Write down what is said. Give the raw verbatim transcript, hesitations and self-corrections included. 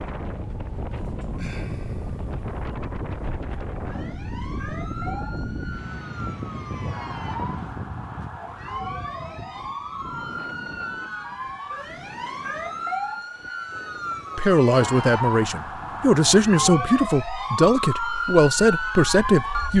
Paralyzed with admiration. Your decision is so beautiful, delicate, well said, perceptive. You